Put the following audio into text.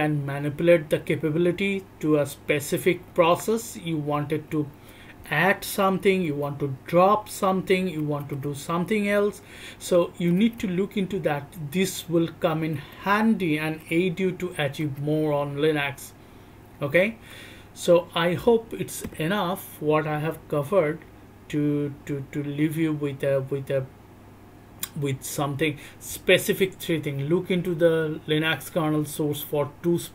and manipulate the capability to a specific process. You wanted to add something, you want to drop something, you want to do something else. So you need to look into that. This will come in handy and aid you to achieve more on Linux. Okay, so I hope it's enough what I have covered to leave you with something specific. 3 things. Look into the Linux kernel source for 2